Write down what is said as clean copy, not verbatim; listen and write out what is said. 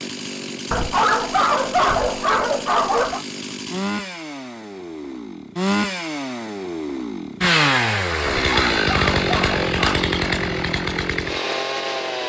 (no speech)